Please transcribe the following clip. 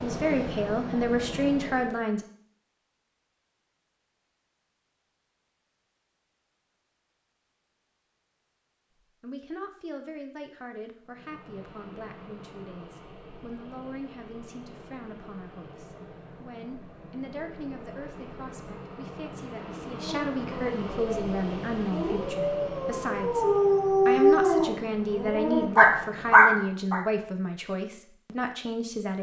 He was very pale, and there were strange hard lines and we cannot feel very light-hearted or happy upon black wintry days, when the lowering heavens seem to frown upon our hopes, when, in the darkening of the earthly prospect, we fancy that we see a shadowy curtain closing round an unknown future. Besides, I am not such a grandee that I need look for high lineage in the wife of my choice. He had not changed his attitude.